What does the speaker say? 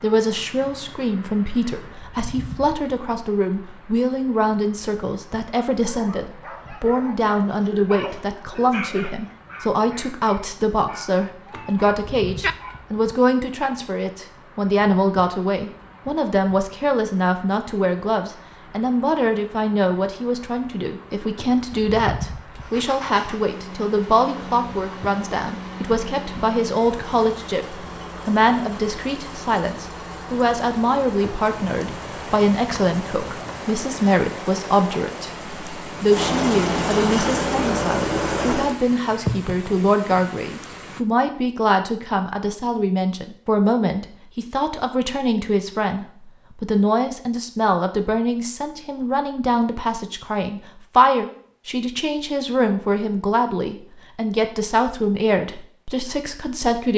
There was a shrill scream from Peter as he fluttered across the room, wheeling round in circles that ever descended, borne down under the weight that clung to him. So I took out the box, sir, and got a cage, and was going to transfer it when the animal got away. One of them was careless enough not to wear gloves, and I'm bothered if I know what he was trying to do. If we can't do that, we shall have to wait till the bally clockwork runs down. It was kept by his old college gyp, a man of discreet silence, who was admirably partnered by an excellent cook. Mrs. Merritt was obdurate, though she knew of a Mrs. Handyside, who had been housekeeper to Lord Gargrave, who might be glad to come at the salary mentioned. For a moment he thought of returning to his friend, but the noise and the smell of the burning sent him running down the passage crying, "Fire!" She'd change his room for him gladly, and get the south room aired. After 6 consecutive